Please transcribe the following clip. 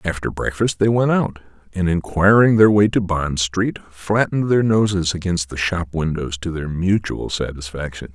After breakfast they went out, and inquiring their way to Bond Street, flattened their noses against the shop windows to their mutual satisfaction.